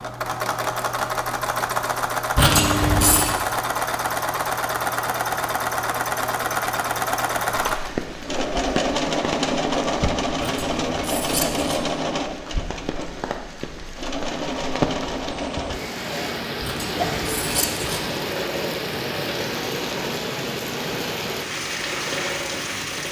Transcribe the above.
(no speech)